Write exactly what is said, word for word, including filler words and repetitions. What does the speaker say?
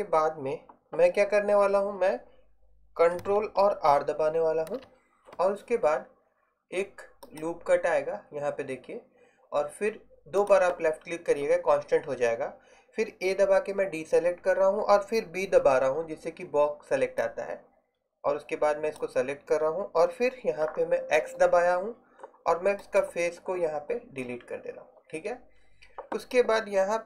के बाद में मैं क्या करने वाला हूँ, मैं कंट्रोल और आर दबाने वाला हूँ और उसके बाद एक लूप कट आएगा यहाँ पे देखिए, और फिर दो बार आप लेफ्ट क्लिक करिएगा, कांस्टेंट हो जाएगा। फिर ए दबा के मैं डी सेलेक्ट कर रहा हूँ और फिर बी दबा रहा हूँ जिससे कि बॉक्स सेलेक्ट आता है, और उसके बाद मैं इसको सेलेक्ट कर रहा हूँ और फिर यहाँ पे मैं एक्स दबाया हूँ और मैं इसका फेस को यहाँ पे डिलीट कर दे रहा हूँ। ठीक है, उसके बाद यहाँ